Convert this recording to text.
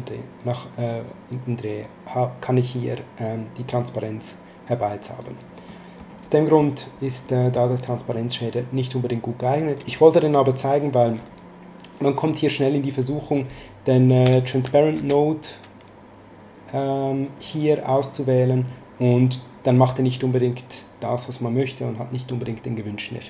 kann ich hier die Transparenz herbeizaubern. Aus dem Grund ist da der Transparenzshader nicht unbedingt gut geeignet. Ich wollte den aber zeigen, weil man kommt hier schnell in die Versuchung, den Transparent Node hier auszuwählen und dann macht er nicht unbedingt das, was man möchte und hat nicht unbedingt den gewünschten Effekt.